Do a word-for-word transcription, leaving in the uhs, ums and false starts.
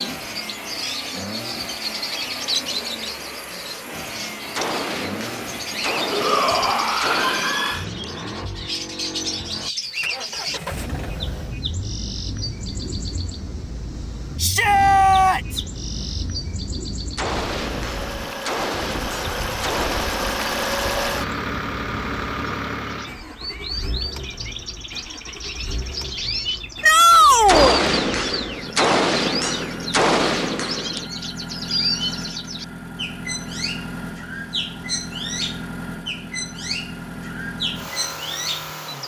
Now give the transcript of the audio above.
(no speech)